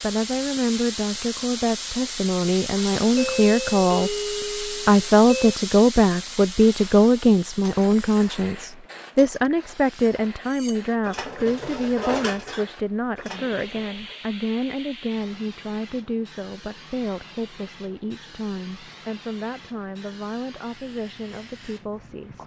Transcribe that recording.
But as I remembered Dr. Corbett's testimony and my own clear call, I felt that to go back would be to go against my own conscience. This unexpected and timely draft proved to be a bonus which did not occur again. Again and again he tried to do so, but failed hopelessly each time, and from that time the violent opposition of the people ceased.